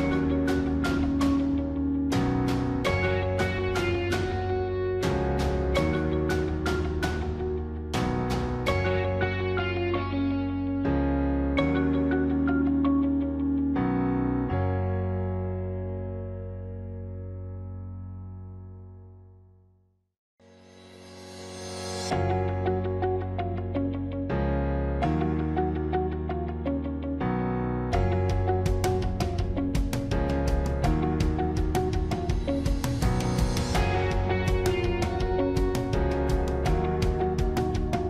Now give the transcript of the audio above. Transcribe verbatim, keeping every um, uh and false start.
(no speech)